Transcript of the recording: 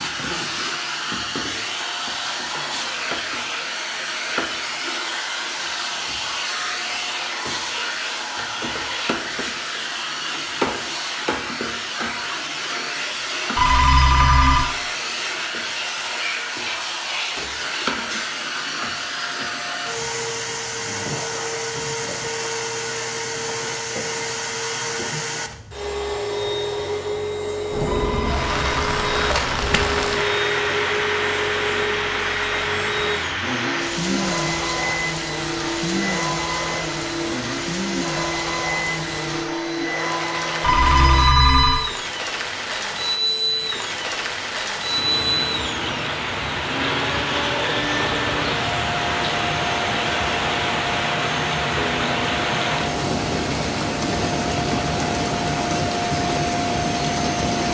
(no speech)